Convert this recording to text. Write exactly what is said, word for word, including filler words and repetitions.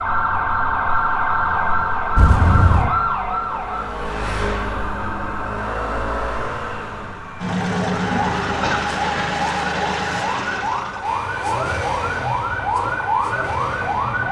(no speech)